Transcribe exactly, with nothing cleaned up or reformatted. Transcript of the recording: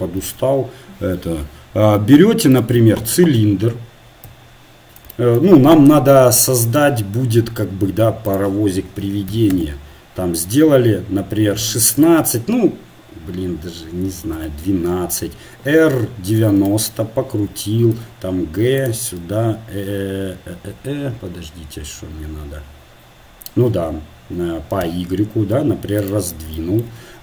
подустал. Это. Берете, например, цилиндр. Ну, нам надо создать будет, как бы, да, паровозик приведения. Там сделали, например, шестнадцать, ну, блин, даже не знаю, двенадцать. эр девяносто покрутил. Там Г сюда. Э, э, э, э, подождите, что мне надо. Ну да, по Y, да, например, раздвинул.